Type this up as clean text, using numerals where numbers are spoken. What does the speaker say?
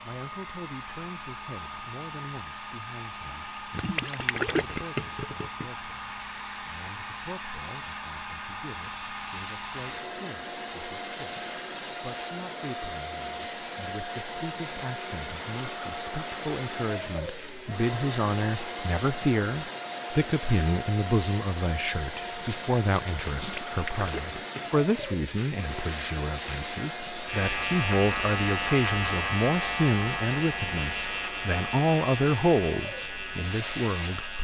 My Uncle Toby turned his head more than once behind him to see how he was supported by the porker, and the corporal, as he did it, gave a slight flourish with his foot, but not vaporingly, and with the sweetest accent of most respectful encouragement, bid his honour never fear, stick a pin in the bosom of thy shirt before thou enterest her pride. For this reason, answered your reverences, that keyholes are the occasions of more sin and wickedness than all other holes in this world.